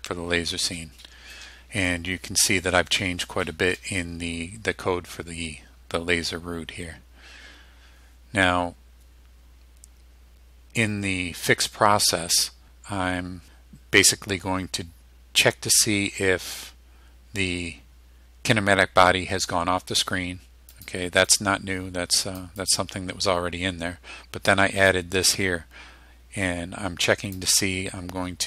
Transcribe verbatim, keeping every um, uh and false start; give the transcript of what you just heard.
for the laser scene. And you can see that I've changed quite a bit in the, the code for the, the laser root here. Now, in the fix process, I'm basically going to check to see if the kinematic body has gone off the screen. Okay, that's not new. That's uh, that's something that was already in there. But then I added this here, and I'm checking to see. I'm going